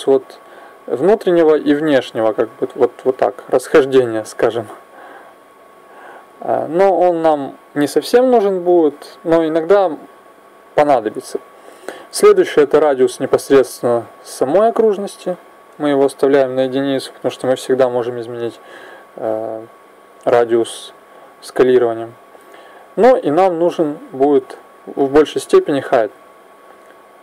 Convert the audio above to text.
вот внутреннего и внешнего, как бы вот так, расхождения, скажем. Но он нам не совсем нужен будет, но иногда понадобится. Следующее — это радиус непосредственно самой окружности. Мы его оставляем на единицу, потому что мы всегда можем изменить радиус скалированием. Но и нам нужен будет в большей степени height.